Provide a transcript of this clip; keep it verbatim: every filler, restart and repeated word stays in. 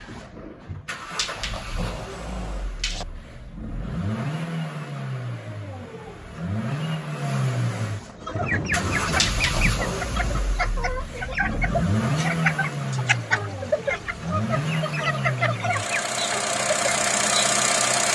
(no speech)